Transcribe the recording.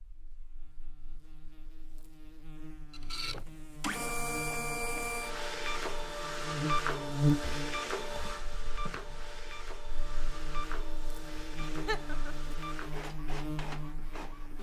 (no speech)